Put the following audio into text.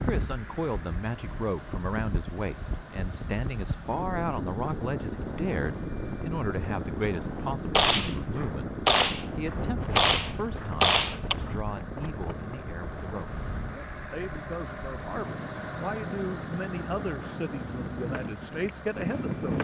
Chris uncoiled the magic rope from around his waist, and standing as far out on the rock ledge as he dared, in order to have the greatest possible freedom of movement, he attempted for the first time to draw an eagle in the air with the rope. Hey, because of our harbor, why do many other cities in the United States get ahead of Philadelphia?